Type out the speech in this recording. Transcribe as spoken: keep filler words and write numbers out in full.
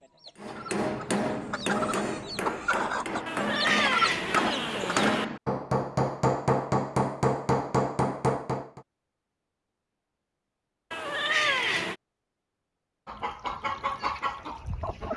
(no speech)